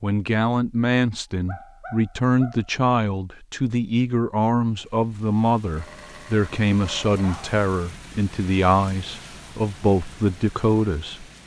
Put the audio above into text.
When gallant Manston returned the child to the eager arms of the mother, there came a sudden terror into the eyes of both the Dakotas.